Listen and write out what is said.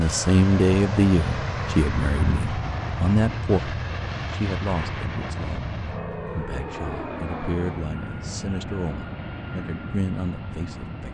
The same day of the year she had married me, on that port, she had lost Edward's love. In Bagshaw, it appeared like a sinister omen, like a grin on the face of